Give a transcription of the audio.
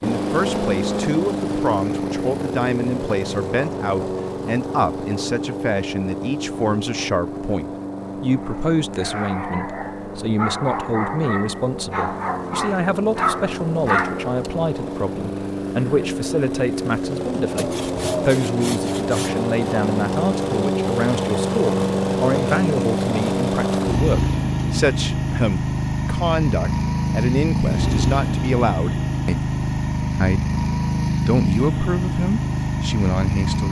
In the first place, 2 of the prongs which hold the diamond in place are bent out and up in such a fashion that each forms a sharp point. You proposed this arrangement, so you must not hold me responsible. You see, I have a lot of special knowledge which I apply to the problem, and which facilitates matters wonderfully. Those rules of deduction laid down in that article which aroused your scorn are invaluable to me in practical work. Such conduct at an inquest is not to be allowed. Don't you approve of him? She went on hastily.